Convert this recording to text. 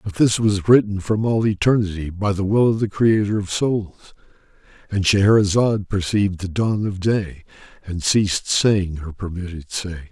But this was written from all eternity by the will of the Creator of souls. And Scheherazade perceived the dawn of day, and ceased saying her permitted say.